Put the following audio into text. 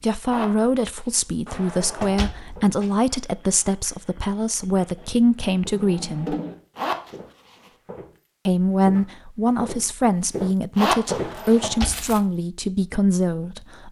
Jafar rode at full speed through the square and alighted at the steps of the palace where the king came to greet him. Came when one of his friends, being admitted, urged him strongly to be consoled,